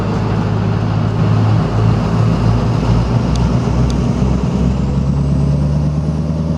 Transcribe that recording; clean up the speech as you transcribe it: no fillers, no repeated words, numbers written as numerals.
(no speech)